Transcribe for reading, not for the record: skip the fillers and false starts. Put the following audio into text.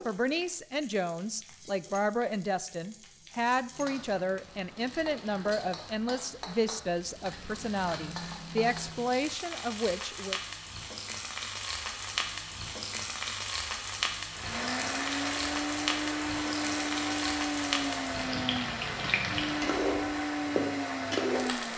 For Bernice and Jones, like Barbara and Destin, had for each other an infinite number of endless vistas of personality, the exploration of which was